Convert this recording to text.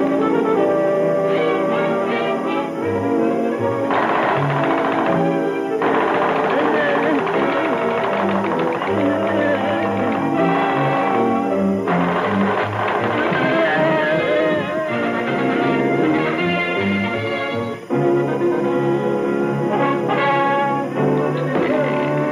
(no speech)